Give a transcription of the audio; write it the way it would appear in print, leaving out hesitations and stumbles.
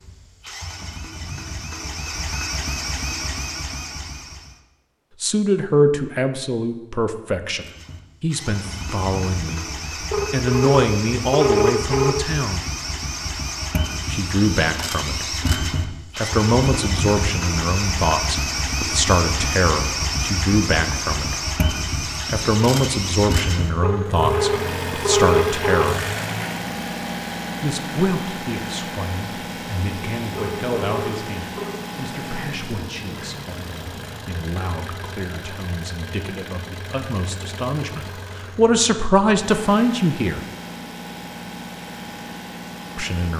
suited her to absolute perfection. He's been following me and annoying me all the way from the town. She drew back from it. After a moment's absorption in her own thoughts, with the start of terror, she drew back from it. After a moment's absorption in her own thoughts, with the start of terror. "Miss Gwilt," he exclaimed, and mechanically held out his hand. "Mr. Bashwood," she exclaimed, in loud, clear tones indicative of the utmost astonishment. "What a surprise to find you here!" In her